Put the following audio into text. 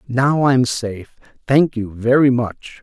Now I'm safe. Thank you very much.